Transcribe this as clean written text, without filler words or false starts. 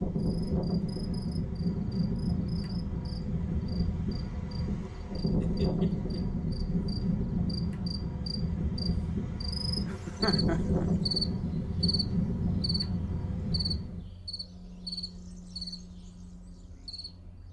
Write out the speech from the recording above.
(no speech)